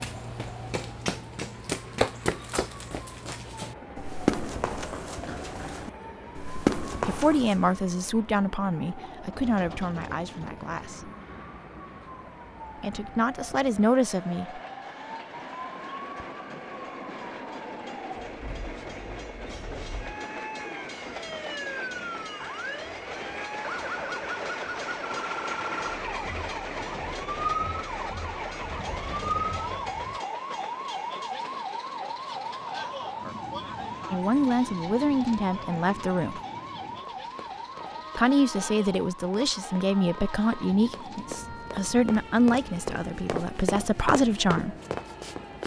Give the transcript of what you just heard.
If 40 Aunt Marthas had swooped down upon me, I could not have torn my eyes from that glass. And took not the slightest notice of me. And one glance of withering contempt and left the room. Connie used to say that it was delicious and gave me a piquant uniqueness, a certain unlikeness to other people that possessed a positive charm.